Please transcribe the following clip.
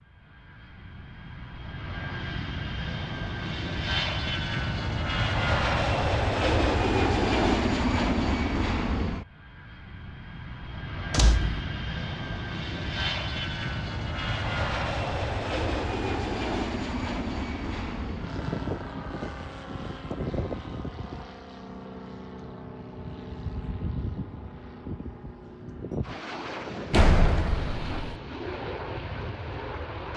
(no speech)